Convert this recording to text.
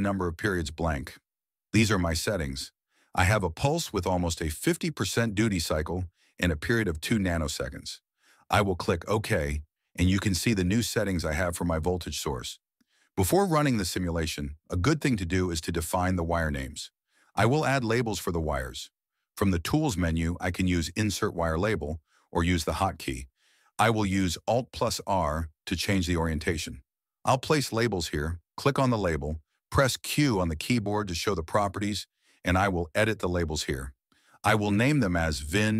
number of periods blank. These are my settings. I have a pulse with almost a 50% duty cycle and a period of 2 nanoseconds. I will click OK, and you can see the new settings I have for my voltage source. Before running the simulation, a good thing to do is to define the wire names. I will add labels for the wires. From the Tools menu, I can use Insert Wire Label or use the hotkey. I will use Alt+R to change the orientation. I'll place labels here, click on the label, press Q on the keyboard to show the properties, and I will edit the labels here. I will name them as VIN